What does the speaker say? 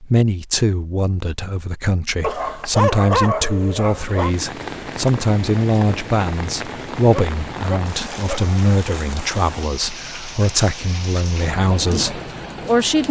Many, too, wandered over the country, sometimes in 2s or 3s, sometimes in large bands, robbing and often murdering travellers or attacking lonely houses. Or she'd